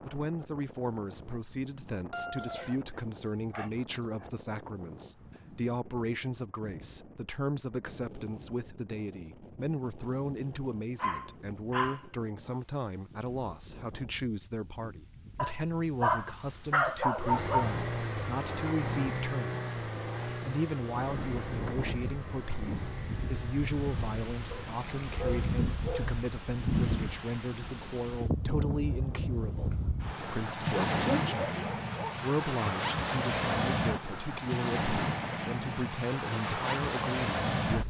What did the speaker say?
But when the reformers proceeded thence to dispute concerning the nature of the sacraments, the operations of grace, the terms of acceptance with the deity, men were thrown into amazement and were, during some time, at a loss how to choose their party. But Henry was accustomed to prescribe, not to receive terms, and even while he was negotiating for peace, his usual violence often carried him to commit offenses which rendered the quarrel totally incurable. Prince George and Charles were obliged to disguise their particular opinions and to pretend an entire agreement with